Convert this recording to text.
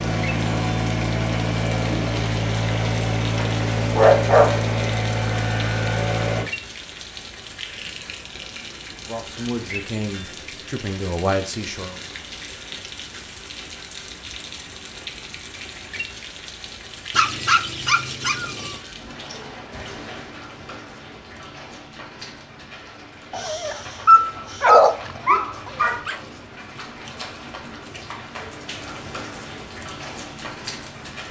Rocks and woods, they came trooping to a wide seashore.